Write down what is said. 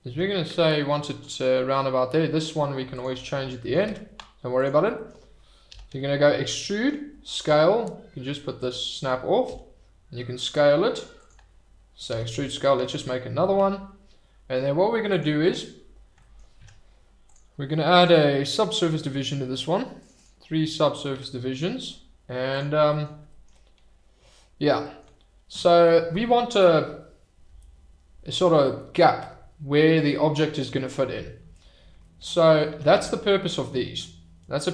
is we're going to say once it's round about there, this one we can always change at the end. Don't worry about it. You're going to go extrude, scale. You can just put this snap off and you can scale it. So extrude, scale, let's just make another one. And then what we're going to do is we're going to add a subsurface division to this one. 3 subsurface divisions. And yeah, so we want a sort of gap where the object is going to fit in. So that's the purpose of these.